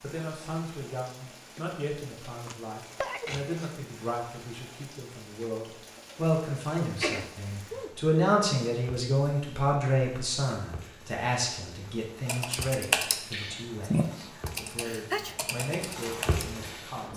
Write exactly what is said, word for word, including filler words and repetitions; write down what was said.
But then our sons were young, not yet in the prime of life, and I did not think it right that we should keep them from the world. Well, confined himself then to announcing that he was going to Padre Passanha to ask him to get things ready for the two weddings. My next book